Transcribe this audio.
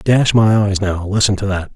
Dash my eyes now, listen to that.